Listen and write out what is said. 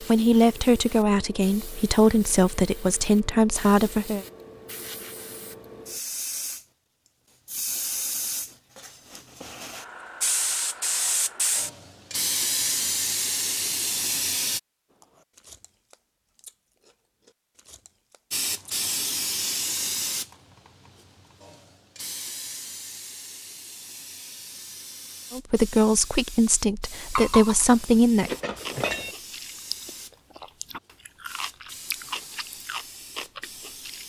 When he left her to go out again, he told himself that it was 10 times harder for her. With a girl's quick instinct that there was something in that.